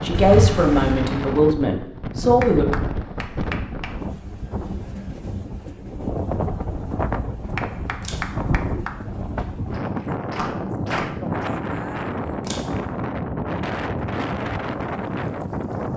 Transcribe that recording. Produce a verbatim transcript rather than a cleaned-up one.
She gazed for a moment in bewilderment. Saw who it